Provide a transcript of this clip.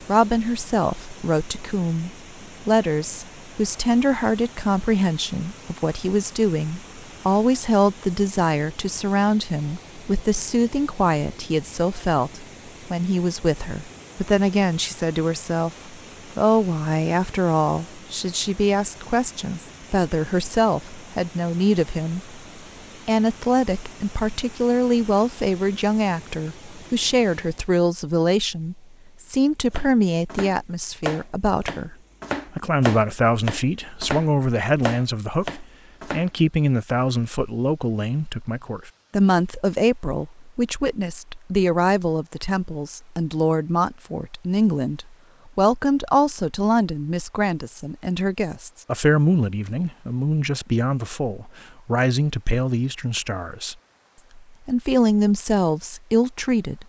Robin herself wrote to Coombe letters whose tender-hearted comprehension of what he was doing always held the desire to surround him with the soothing quiet he had so felt when he was with her. But then again she said to herself, oh, why, after all, should she be asked questions? Feather herself had no need of him. An athletic and particularly well-favoured young actor, who shared her thrills of elation, seemed to permeate the atmosphere about her. I climbed about 1,000 feet, swung over the headlands of the Hook, and keeping in the 1,000-foot local lane, took my course. The month of April, which witnessed the arrival of the Temples and Lord Montfort in England, welcomed also to London Miss Grandison and her guests. A fair moonlit evening, a moon just beyond the full, rising to pale the eastern stars. And feeling themselves ill-treated